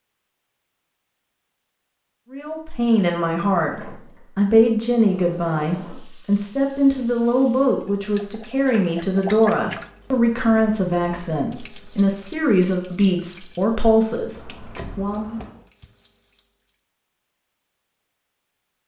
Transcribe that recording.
Real pain in my heart, I bade Jenny good-bye, and stepped into the little boat which was to carry me to the Dora. A recurrence of accent, in a series of beats or pulses. 1